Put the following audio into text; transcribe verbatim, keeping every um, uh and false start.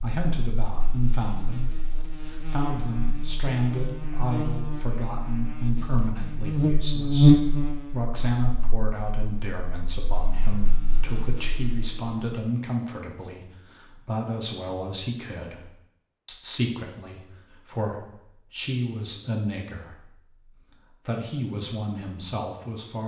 I hunted about and found them. Found them stranded, idle, forgotten, and permanently useless. Roxana poured out endearments upon him, to which he responded uncomfortably, but as well as he could, secretly, for she was a nigger. That he was one himself was far